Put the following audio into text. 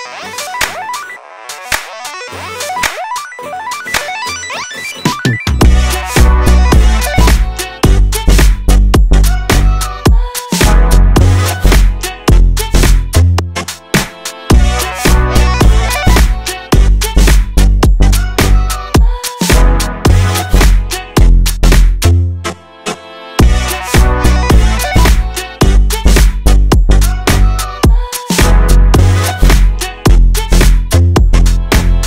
(no speech)